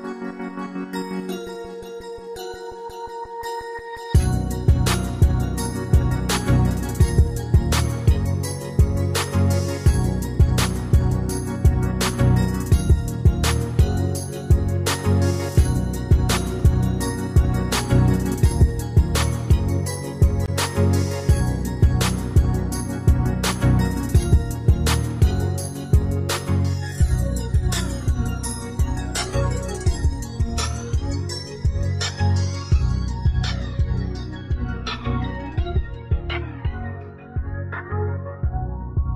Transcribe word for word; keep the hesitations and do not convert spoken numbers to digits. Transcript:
(no speech)